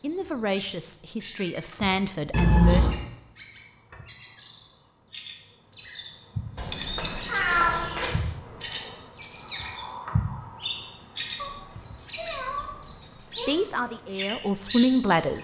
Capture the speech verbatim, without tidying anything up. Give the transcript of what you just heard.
In the veracious history of Sandford and Merton... These are the air or swimming bladders